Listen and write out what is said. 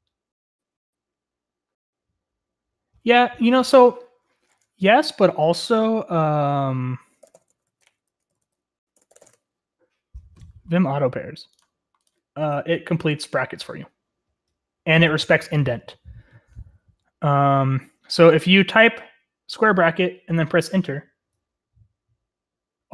Yeah, so yes, but also Vim auto pairs. It completes brackets for you, and it respects indent. So if you type square bracket and then press enter,